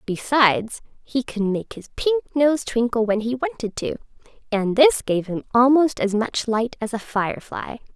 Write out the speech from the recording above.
Besides, he could make his pink nose twinkle when he wanted to, and this gave him almost as much light as a firefly.